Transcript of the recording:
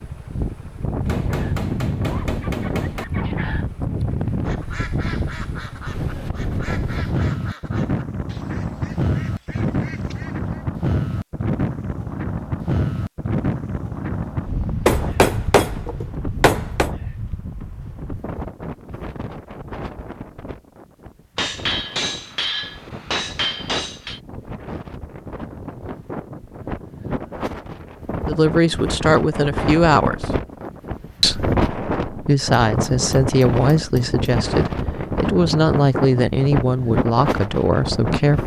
Deliveries would start within a few hours. Besides, as Cynthia wisely suggested, it was not likely that anyone would lock a door so carefully.